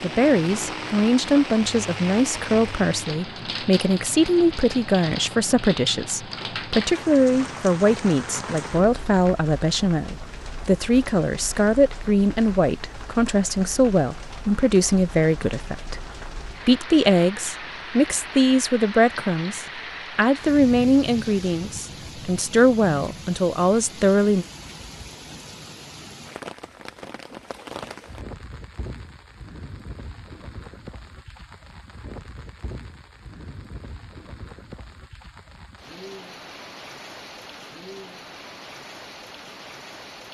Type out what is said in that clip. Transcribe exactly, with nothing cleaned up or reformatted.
The berries, arranged on bunches of nice curled parsley, make an exceedingly pretty garnish for supper dishes, particularly for white meats like boiled fowl à la béchamel. The three colors, scarlet, green, and white, contrasting so well and producing a very good effect. Beat the eggs, mix these with the breadcrumbs, add the remaining ingredients, and stir well until all is thoroughly